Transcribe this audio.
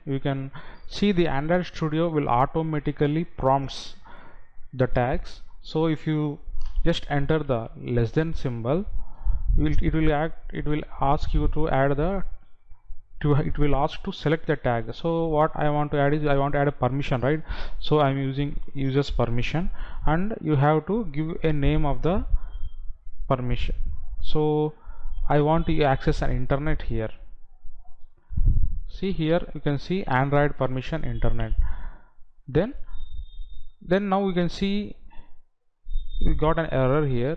you can see the Android Studio will automatically prompts the tags. So if you just enter the less than symbol, it will ask you to add it will ask to select the tag. So what I want to add is I want to add a permission, right? So I'm using users permission, and you have to give a name of the permission. So I want to access an internet here. See here, you can see Android permission internet. Then now we can see we got an error here.